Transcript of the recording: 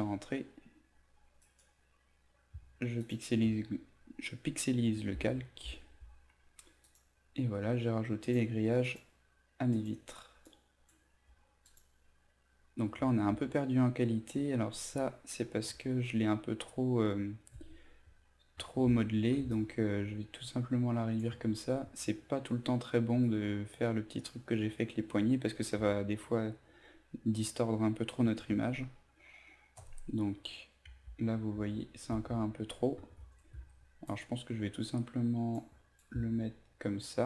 rentrer. Je pixelise le calque. Et voilà, j'ai rajouté les grillages à mes vitres. Donc là on a un peu perdu en qualité. Alors ça c'est parce que je l'ai un peu trop modelé. Donc je vais tout simplement la réduire comme ça. C'est pas tout le temps très bon de faire le petit truc que j'ai fait avec les poignées, parce que ça va des fois distordre un peu trop notre image. Donc là vous voyez c'est encore un peu trop. Alors je pense que je vais tout simplement le mettre comme ça.